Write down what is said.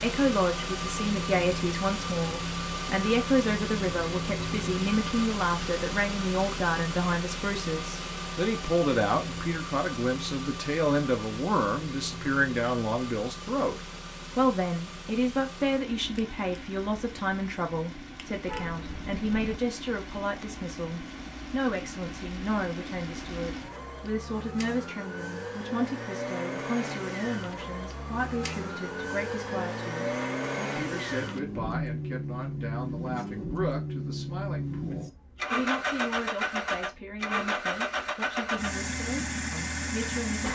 Echo Lodge was the scene of gaieties once more, and the echoes over the river were kept busy mimicking the laughter that rang in the old garden behind the spruces. Then he pulled it out, and Peter caught a glimpse of the tail end of a worm disappearing down Long Bill's throat. "Well then, it is but fair that you should be paid for your loss of time and trouble," said the Count, and he made a gesture of polite dismissal. "No, Excellency, no," returned the steward, with a sort of nervous trembling, which Monte Cristo, a connoisseur in all emotions, quietly attributed to great disquietude. Peter said good-bye and kept on down the Laughing Brook to the Smiling Pool. Did he not see Nora Dalton's face peering around the point, watching for him wistfully? Mitra and Mrs.